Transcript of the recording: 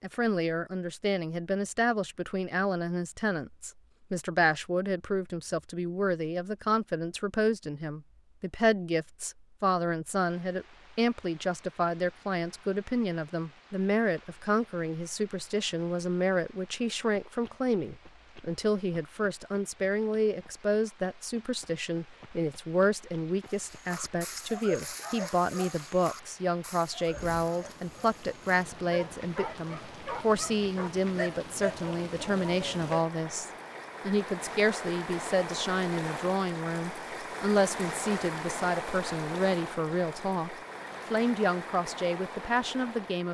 A friendlier understanding had been established between Allen and his tenants. Mr. Bashwood had proved himself to be worthy of the confidence reposed in him. The Pedgifts, father and son, had amply justified their client's good opinion of them. The merit of conquering his superstition was a merit which he shrank from claiming, until he had first unsparingly exposed that superstition in its worst and weakest aspects to view. "He bought me the books," young Crossjay growled, and plucked at grass blades and bit them, foreseeing dimly but certainly the termination of all this. And he could scarcely be said to shine in the drawing-room, unless when seated beside a person ready for real talk. Flamed young Crossjay with the passion of the game of